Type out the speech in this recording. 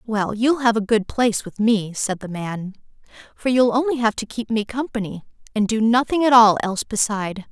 "Well, you'll have a good place with me," said the man, "for you'll only have to keep me company, and do nothing at all else beside."